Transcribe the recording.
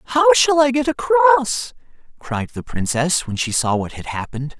"How shall I get across?" cried the princess when she saw what had happened.